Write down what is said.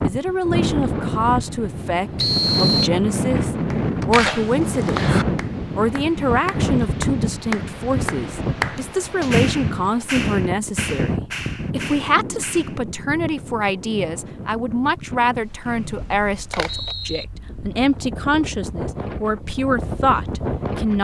Is it a relation of cause to effect, of genesis, or a coincidence, or the interaction of two distinct forces? Is this relation constant or necessary? If we had to seek paternity for ideas, I would much rather turn to Aristotle's object. An empty consciousness or pure thought cannot